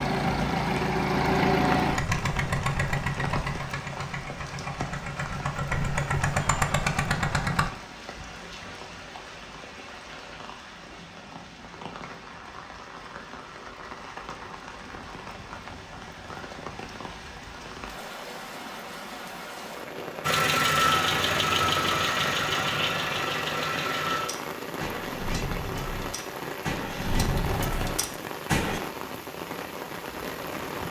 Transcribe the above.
(no speech)